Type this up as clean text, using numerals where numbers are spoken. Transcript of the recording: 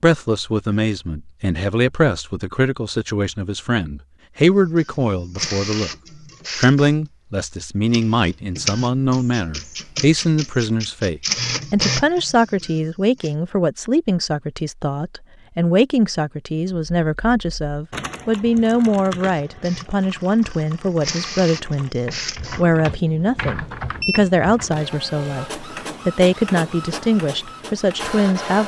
Breathless with amazement, and heavily oppressed with the critical situation of his friend, Hayward recoiled before the look. Trembling lest its meaning might, in some unknown manner, hasten the prisoner's fate. And to punish Socrates waking for what sleeping Socrates thought, and waking Socrates was never conscious of, would be no more of right than to punish one twin for what his brother twin did, whereof he knew nothing, because their outsides were so like, that they could not be distinguished, for such twins have